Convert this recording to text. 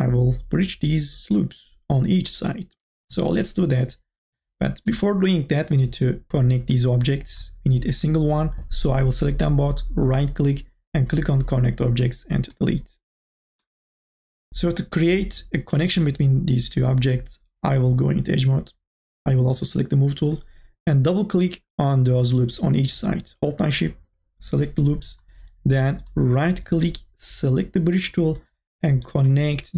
I will bridge these loops on each side. So let's do that. But before doing that, we need to connect these objects. We need a single one. So I will select them both, right click and click on connect objects and delete. So to create a connection between these two objects, I will go into edge mode. I will also select the move tool and double click on those loops on each side. Hold down shift, select the loops, then right click, select the bridge tool and connect